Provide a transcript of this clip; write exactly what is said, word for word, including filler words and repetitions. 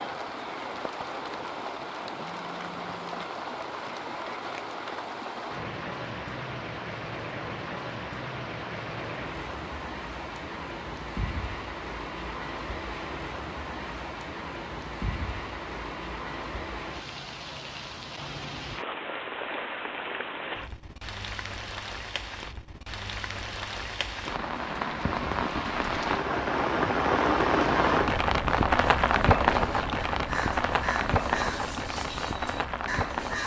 (no speech)